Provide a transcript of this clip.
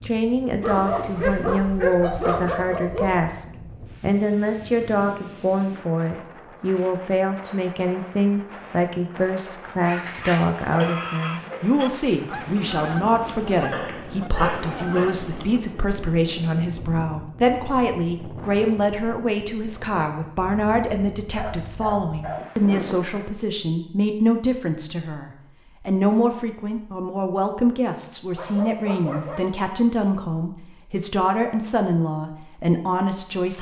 Training a dog to hunt young wolves is a harder task, and unless your dog is born for it, you will fail to make anything like a first-class dog out of him. You will see. We shall not forget it. He puffed as he rose with beads of perspiration on his brow. Then quietly, Graham led her away to his car with Barnard and the detectives following. And their social position made no difference to her, and no more frequent or more welcome guests were seen at Raynham than Captain Duncombe, his daughter and son-in-law, and honest Joyce